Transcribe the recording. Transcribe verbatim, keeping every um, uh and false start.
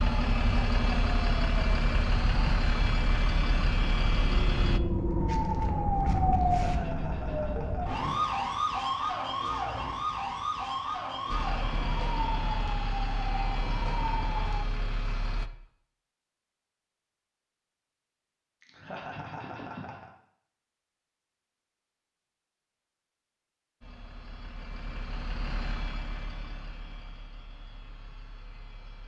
(no speech)